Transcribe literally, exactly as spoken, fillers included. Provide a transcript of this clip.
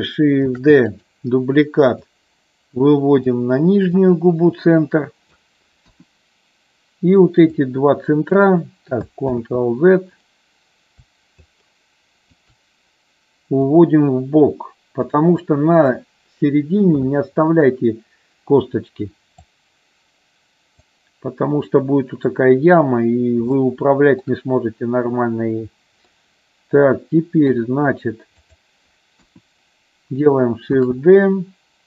Shift D, дубликат, выводим на нижнюю губу центр. И вот эти два центра, так, контрол зет, уводим в бок, потому что на середине не оставляйте косточки, потому что будет тут такая яма, и вы управлять не сможете нормально ей. Так, теперь, значит, делаем Shift D,